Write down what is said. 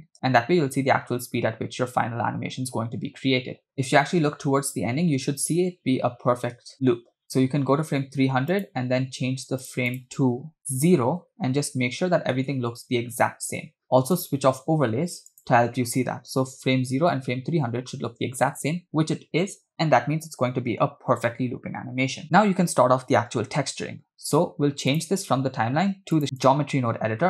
And that way you'll see the actual speed at which your final animation is going to be created. If you actually look towards the ending, you should see it be a perfect loop. So you can go to frame 300 and then change the frame to 0 and just make sure that everything looks the exact same. Also switch off overlays to help you see that. So frame 0 and frame 300 should look the exact same, which it is, and that means it's going to be a perfectly looping animation. Now you can start off the actual texturing. So we'll change this from the timeline to the geometry node editor